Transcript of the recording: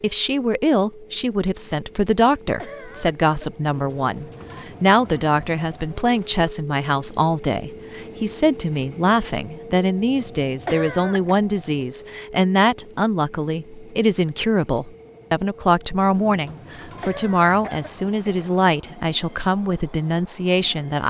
"If she were ill, she would have sent for the doctor," said gossip number 1. "Now the doctor has been playing chess in my house all day. He said to me, laughing, that in these days there is only one disease, and that, unluckily, it is incurable. 7 o'clock tomorrow morning. For tomorrow, as soon as it is light, I shall come with a denunciation that